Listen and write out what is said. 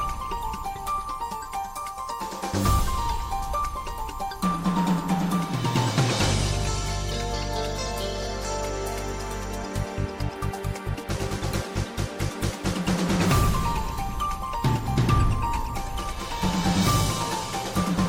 (no speech)